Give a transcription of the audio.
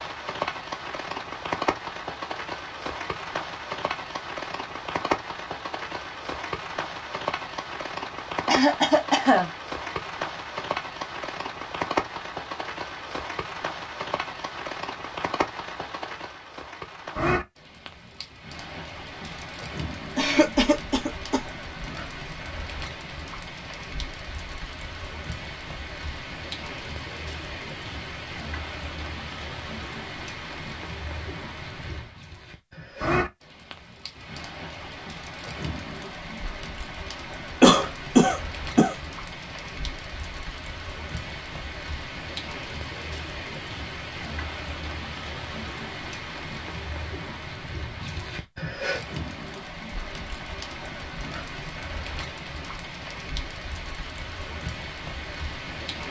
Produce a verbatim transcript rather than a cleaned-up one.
(no speech)